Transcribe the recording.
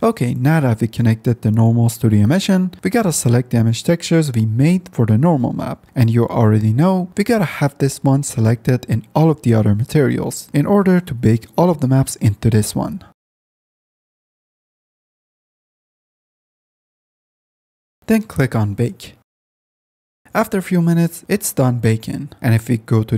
Okay, now that we connected the normals to the emission, we gotta select the image textures we made for the normal map. And you already know, we gotta have this one selected in all of the other materials in order to bake all of the maps into this one. Then click on Bake. After a few minutes, it's done baking. And if we go to